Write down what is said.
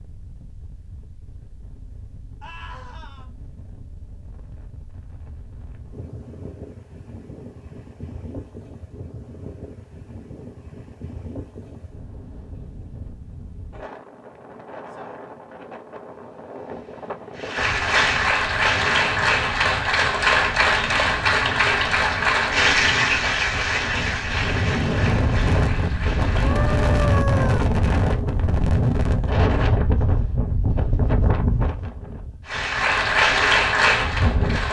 (no speech)